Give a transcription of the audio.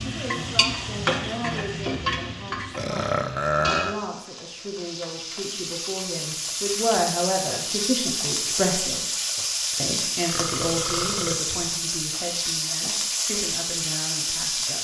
Which were, however, sufficiently expressive. Answered the old lady, who was appointed to be head to man, creeping up and down and past up.